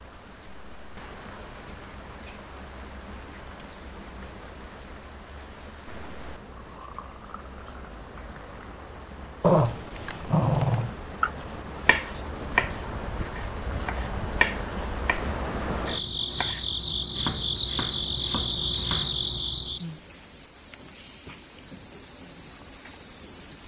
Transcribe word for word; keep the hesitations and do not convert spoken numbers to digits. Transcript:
(no speech)